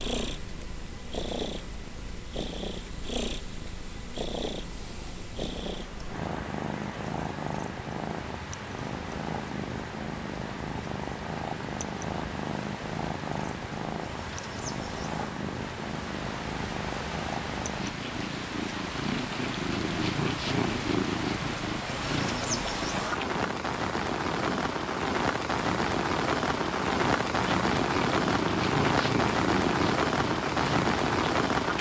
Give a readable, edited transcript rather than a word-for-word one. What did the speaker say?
(no speech)